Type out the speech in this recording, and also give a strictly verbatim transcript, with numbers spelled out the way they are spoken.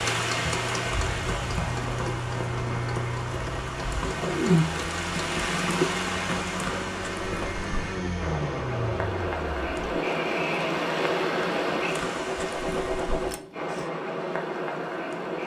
(no speech)